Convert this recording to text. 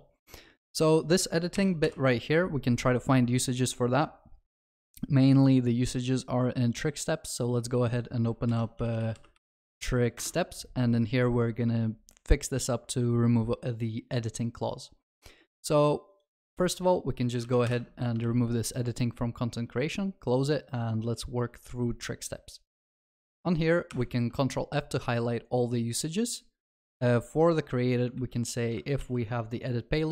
So this editing bit right here, we can try to find usages for that. Mainly the usages are in trick steps. So let's go ahead and open up trick steps. And in here, we're going to fix this up to remove the editing clause. So first of all, we can just go ahead and remove this editing from content creation, close it, and let's work through trick steps. On here, we can Ctrl F to highlight all the usages. For the created, we can say if we have the edit payload,